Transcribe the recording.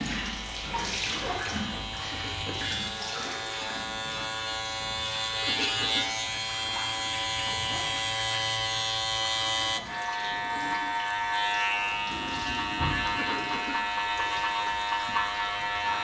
(no speech)